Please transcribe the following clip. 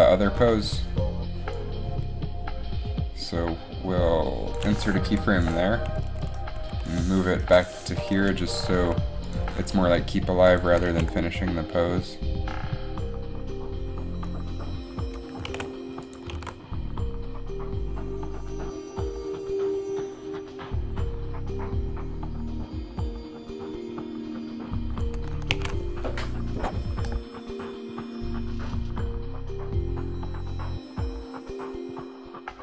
other pose. So we'll insert a keyframe there and move it back to here just so it's more like keep alive rather than finishing the pose.